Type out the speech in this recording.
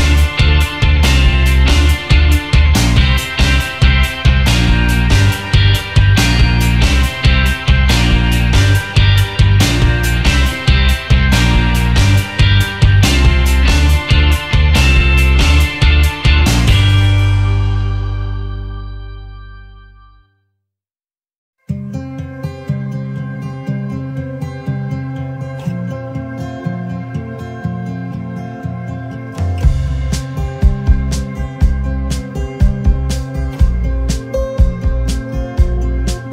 (no speech)